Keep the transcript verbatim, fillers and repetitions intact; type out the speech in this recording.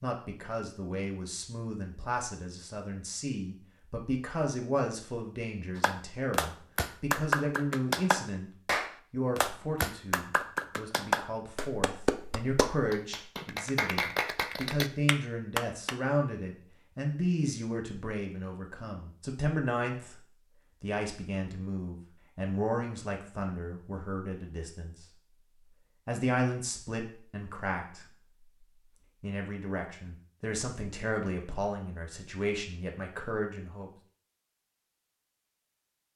not because the way was smooth and placid as a southern sea, but because it was full of dangers and terror. Because at every new incident, your fortitude was to be called forth, and your courage exhibited, because danger and death surrounded it, and these you were to brave and overcome. September ninth, the ice began to move, and roarings like thunder were heard at a distance. As the island split and cracked in every direction, there is something terribly appalling in our situation, yet my courage and hope